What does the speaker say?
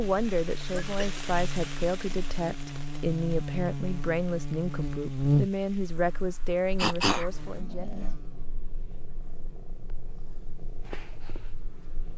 wonder that Chauvelin's spies had failed to detect in the apparently brainless nincompoop the man whose reckless daring and resourceful ingenuity